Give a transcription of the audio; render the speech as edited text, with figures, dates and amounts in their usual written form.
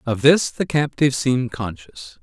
Of this the captive seemed conscious.